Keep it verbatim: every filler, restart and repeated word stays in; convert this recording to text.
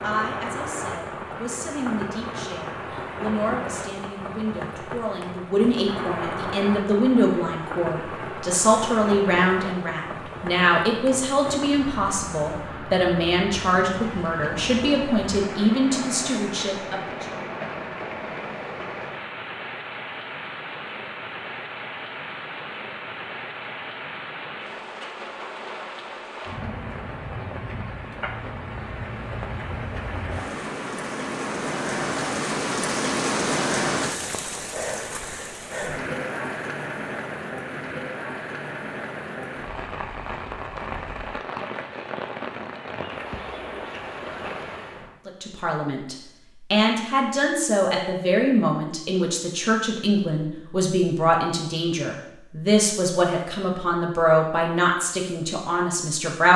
I, as I said, was sitting in the deep shade. Lenora was standing in the window, twirling the wooden acorn at the end of the window blind cord, desultorily round and round. Now, it was held to be impossible that a man charged with murder should be appointed even to the stewardship of the church. To Parliament, and had done so at the very moment in which the Church of England was being brought into danger. This was what had come upon the borough by not sticking to honest Mister Brown.